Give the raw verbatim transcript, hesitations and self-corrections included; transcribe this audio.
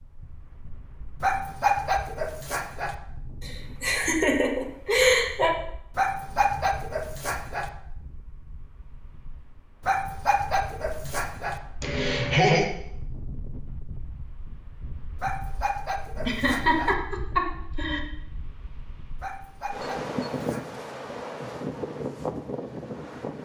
(no speech)